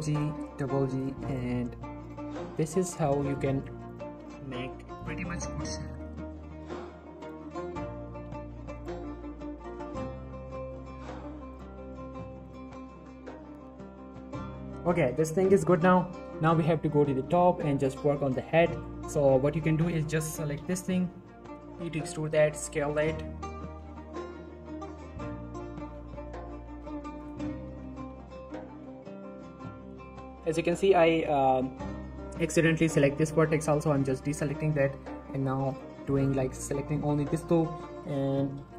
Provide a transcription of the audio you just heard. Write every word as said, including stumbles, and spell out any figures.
G, double G, and this is how you can make pretty much good shell. Okay, this thing is good now. Now we have to go to the top and just work on the head. So what you can do is just select this thing, you need to extrude that, scale that. As you can see, I uh, accidentally select this vertex also. I'm just deselecting that and now doing like selecting only this two and